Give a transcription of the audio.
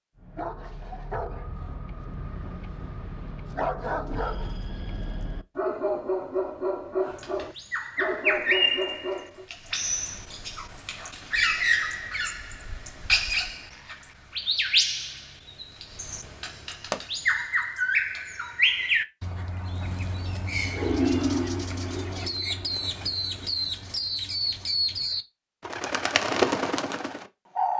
(no speech)